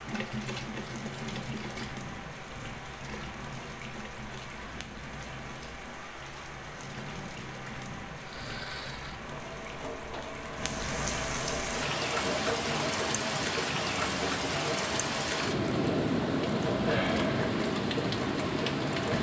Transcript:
(no speech)